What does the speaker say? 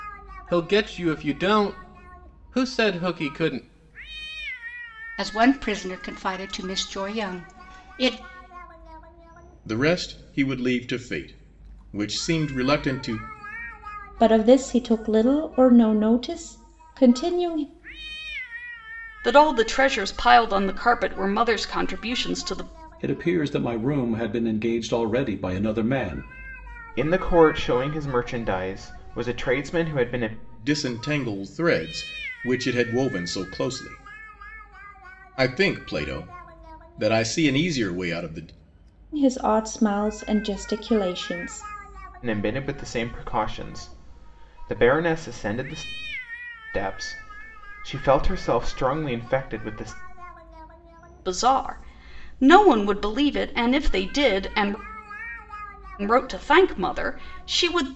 He'll get you if you don't. Who said Hooky couldn't? As one prisoner confided to Miss Joy Young, The rest he would leave to fate, which seemed reluctant to... But of this he took little or no notice, continuing that all the treasures piled on the carpet were Mother's contributions to the... It appears that my room had been engaged already by another man. In the court showing his merchandise was a tradesman who had been disentangled threads which it had woven so closely. I think, Plato, that I see an easier way out of the... His odd smiles and gesticulations. And embedded with the same precautions. The Baroness ascended the steps. She felt herself strongly infected with this... Bizarre. No one would believe it, and if they did, and wrote to thank Mother, she would...